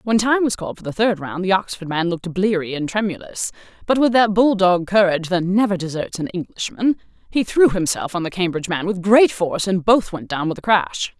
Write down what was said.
When time was called for the third round, the Oxford man looked bleary and tremulous, but with that bulldog courage that never deserts an Englishman, he threw himself on the Cambridge man with great force, and both went down with a crash.